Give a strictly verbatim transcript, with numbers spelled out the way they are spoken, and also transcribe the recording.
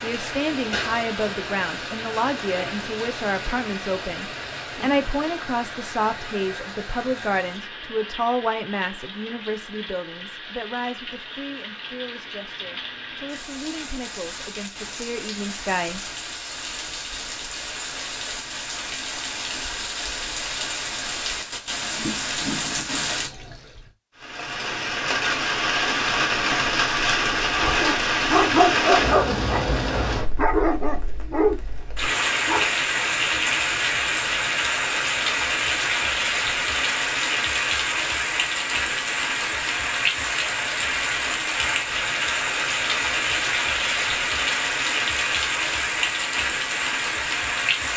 We are standing high above the ground, in the loggia into which our apartments open, and I point across the soft haze of the public gardens to a tall white mass of university buildings that rise with a free and fearless gesture to lift saluting pinnacles against the clear evening sky.